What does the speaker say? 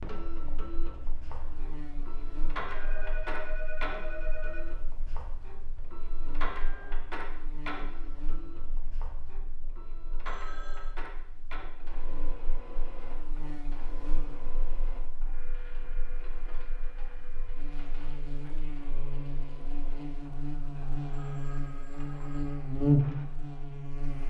(no speech)